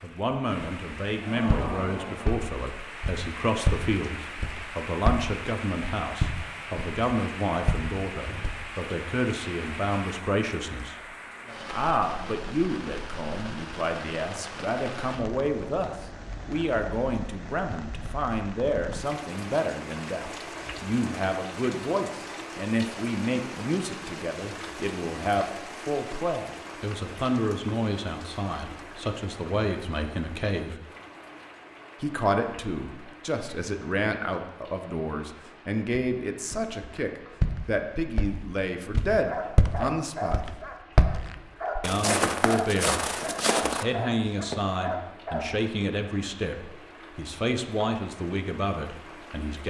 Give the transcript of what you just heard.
At one moment a vague memory rose before Philip as he crossed the fields, of the lunch at Government House, of the Governor's wife and daughter, of their courtesy and boundless graciousness. "Ah, but you, Ledcombe," replied the ass, "rather come away with us. We are going to Bremen to find there something better than death. You have a good voice, and if we make music together, it will have full play." There was a thunderous noise outside, such as the waves make in a cave. He caught it too, just as it ran out of doors, and gave it such a kick that Piggy lay for dead on the spot. The arms of poor Bear, his head hanging aside and shaking at every step, his face white as the wig above it, and his